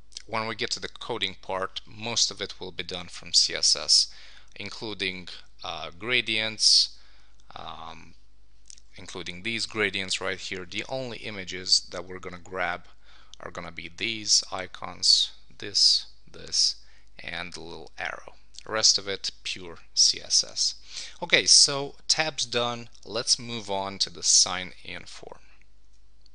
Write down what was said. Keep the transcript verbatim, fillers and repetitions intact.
when we get to the coding part, most of it will be done from C S S, including uh, gradients, um, including these gradients right here. The only images that we're going to grab are going to be these icons, this, this, and the little arrow. The rest of it, pure C S S. Okay, so tabs done. Let's move on to the sign in form.